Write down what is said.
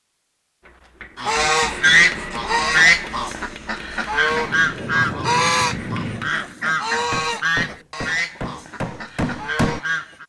(no speech)